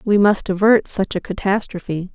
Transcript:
We must avert such a catastrophe.